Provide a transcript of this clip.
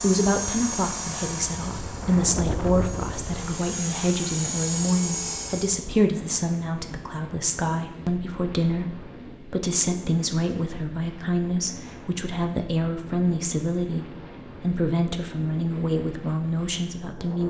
It was about 10 o'clock when Hetty set off, and the slight hoarfrost that had whitened the hedges in the early morning had disappeared as the sun mounted the cloudless sky before dinner, but to set things right with her by a kindness which would have the air of friendly civility, and prevent her from running away with wrong notions about the mute